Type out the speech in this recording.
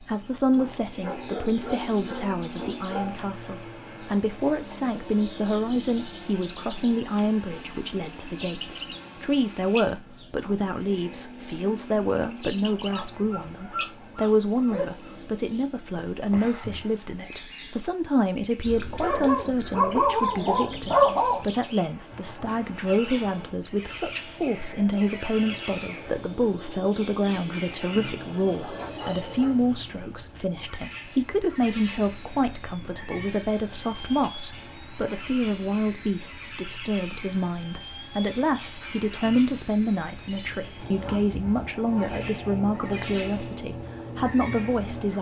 As the sun was setting, the Prince beheld the towers of the Iron Castle, and before it sank beneath the horizon he was crossing the iron bridge which led to the gates. Trees there were, but without leaves, fields there were, but no grass grew on them. There was one river, but it never flowed and no fish lived in it. For some time it appeared quite uncertain which would be the victor, but at length the stag drove his antlers with such force into his opponent's body that the bull fell to the ground with a terrific roar, and a few more strokes finished him. He could have made himself quite comfortable with a bed of soft moss, but the fear of wild beasts disturbed his mind, and at last he determined to spend the night in a tree. He continued gazing much longer at this remarkable curiosity, had not the voice desired